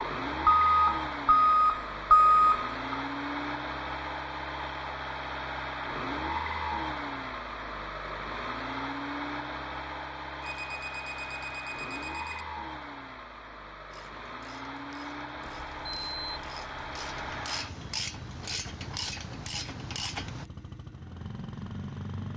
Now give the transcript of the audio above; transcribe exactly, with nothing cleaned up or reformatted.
(no speech)